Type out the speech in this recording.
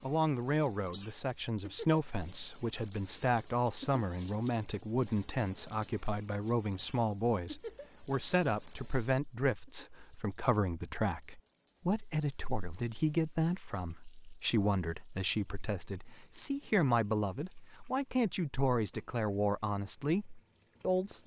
Along the railroad, the sections of snow fence, which had been stacked all summer in romantic wooden tents occupied by roving small boys, were set up to prevent drifts from covering the track. "What editorial did he get that from?" she wondered, as she protested. "See here, my beloved, why can't you Tories declare war honestly?"